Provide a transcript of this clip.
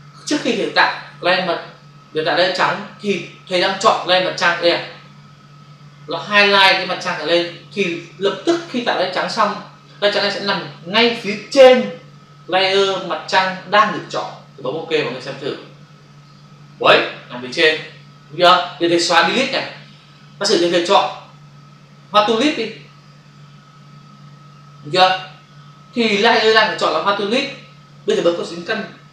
trước khi thầy tạo len mật biểu tạo đây trắng thì thầy đang chọn len mặt trăng đây, nó highlight cái mặt trăng này lên, thì lập tức khi tạo len trắng xong, len trắng này sẽ nằm ngay phía trên layer mặt trăng đang được chọn. Thì bấm OK mọi người xem thử. Đấy, nằm phía trên. Đúng chưa? Để thầy xóa delete này. Ta sử dụng thầy chọn hoa tulip đi. Đúng chưa? Thì layer đang được chọn là hoa tulip. Bây giờ bấm vào phím căn